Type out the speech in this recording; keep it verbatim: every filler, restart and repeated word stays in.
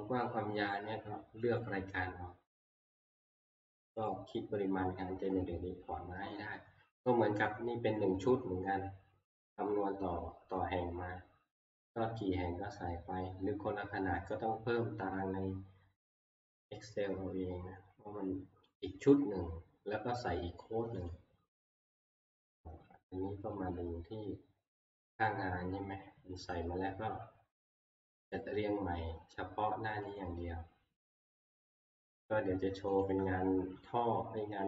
กว้างความยาวเนี่ยก็เลือกรายการออกก็คิดปริมาณการเจนเนเรตนี้ถอนมาให้ได้ก็เหมือนกับนี่เป็นหนึ่งชุดเหมือนกันคำนวณต่อต่อแห่งมาก็กี่แห่งก็ใส่ไปหรือคนละขนาดก็ต้องเพิ่มตารางใน Excel เอาเองนะว่ามันอีกชุดหนึ่งแล้วก็ใส่อีกโค้ดหนึ่งอันนี้ก็มาดูที่ค่างานใช่ไหมมันใส่มาแล้วก็จัดเรียงใหม่เฉพาะหน้านี้อย่างเดียวก็เดี๋ยวจะโชว์เป็นงานท่อในงาน